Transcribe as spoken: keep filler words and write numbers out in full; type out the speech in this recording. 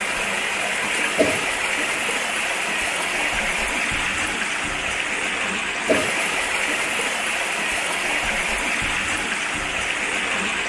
(no speech)